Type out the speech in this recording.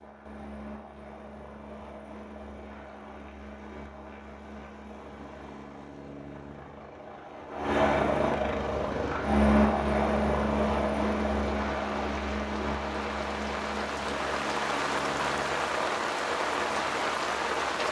(no speech)